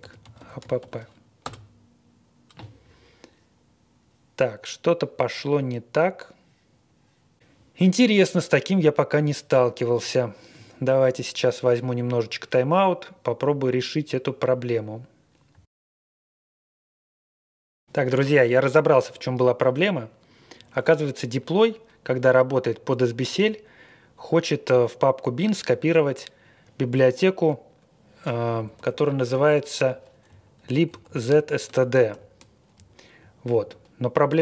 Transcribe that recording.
АПП. Так, что-то пошло не так. Интересно, с таким я пока не сталкивался. Давайте сейчас возьму немножечко тайм-аут, попробую решить эту проблему. Так, друзья, я разобрался, в чем была проблема. Оказывается, деплой, когда работает под SBCL, хочет в папку bin скопировать библиотеку, которая называется libzstd. Вот. Но проблема